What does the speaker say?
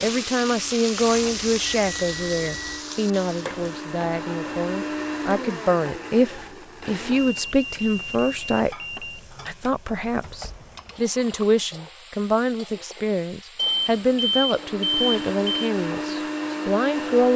Every time I see him going into a shack over there. He nodded towards the diagonal corner. I could burn it. If you would speak to him first, I thought perhaps this intuition, combined with experience, had been developed to the point of uncanniness. Blind for all